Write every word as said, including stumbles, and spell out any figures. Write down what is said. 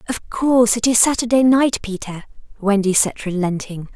"Of course, it is Saturday night, Peter," Wendy said, relenting.